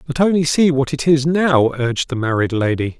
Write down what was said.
But only see what it is now, urged the married lady.